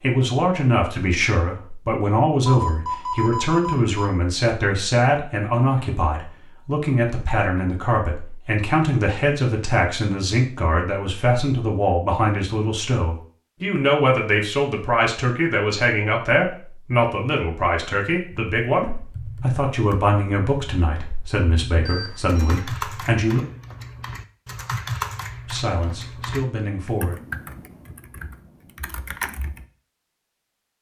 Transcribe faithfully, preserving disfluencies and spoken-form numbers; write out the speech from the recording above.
It was large enough to be sure, but when all was over, he returned to his room and sat there sad and unoccupied, looking at the pattern in the carpet, and counting the heads of the tacks in the zinc guard that was fastened to the wall behind his little stove. "Do you know whether they've sold the prize turkey that was hanging up there? Not the little prize turkey, the big one?" "I thought you were binding your books tonight," said Miss Baker, suddenly. "And you..." Silence, still bending forward.